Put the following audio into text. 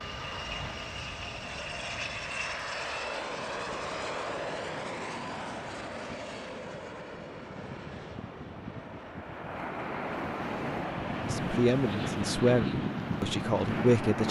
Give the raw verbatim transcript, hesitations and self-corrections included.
Preeminence and swearing, which she called wicked, that